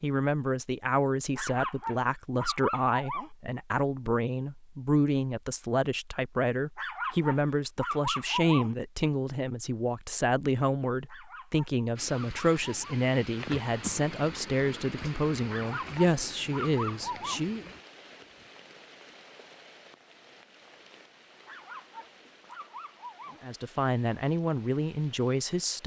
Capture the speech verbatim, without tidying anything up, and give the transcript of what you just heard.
He remembers the hours he sat with lackluster eye and addled brain, brooding at the sluttish typewriter. He remembers the flush of shame that tingled him as he walked sadly homeward, thinking of some atrocious inanity he had sent upstairs to the composing room. Yes, she is. She... as to find that anyone really enjoys his stuff.